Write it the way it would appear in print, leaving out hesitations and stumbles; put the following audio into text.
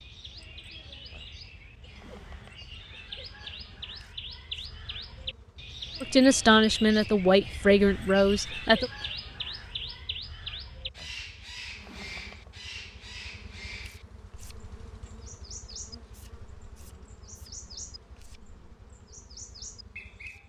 Looked in astonishment at the white, fragrant rose, at the